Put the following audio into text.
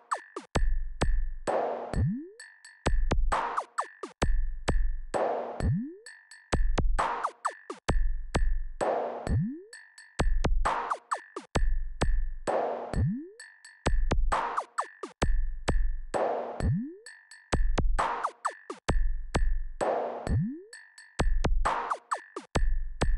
(no speech)